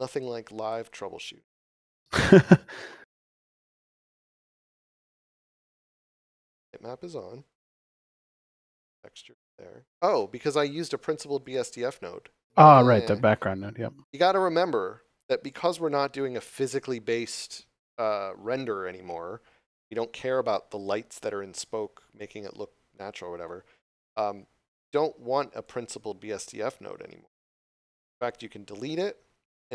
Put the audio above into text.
Nothing like live troubleshoot. Bitmap is on. Texture there. Oh, because I used a principled BSDF node. Oh, right, the background node, yep. You got to remember that because we're not doing a physically based render anymore, you don't care about the lights that are in Spoke making it look natural or whatever, don't want a principled BSDF node anymore. In fact, you can delete it